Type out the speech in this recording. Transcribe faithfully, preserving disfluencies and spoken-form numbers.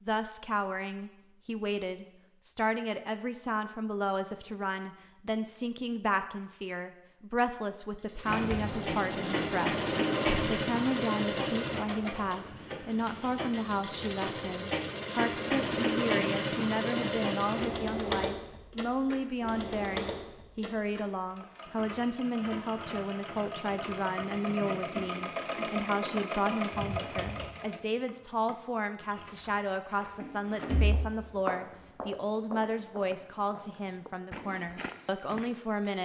Thus cowering, he waited, starting at every sound from below as if to run, then sinking back in fear, breathless with the pounding of his heart in his breast. They clambered down the steep, winding path, and not far from the house she left him, heart-sick and weary as he never had been in all his young life. Lonely beyond bearing, he hurried along. How a gentleman had helped her when the colt tried to run and the mule was mean, and how she had brought him home with her. As David's tall form cast a shadow across the sunlit space on the floor, the old mother's voice called to him from the corner. Look, only for a minute.